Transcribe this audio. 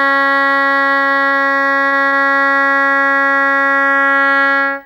(no speech)